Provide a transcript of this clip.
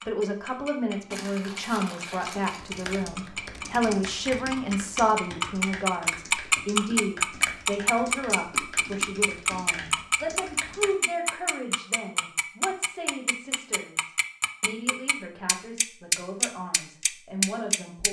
but it was a couple of minutes before her chum was brought back to the room. Helen was shivering and sobbing between the guards. Indeed, they held her up where she would have fallen. "Let them prove their courage, then. What say the sisters?" Immediately, her captors let go of her arms, and one of them pulled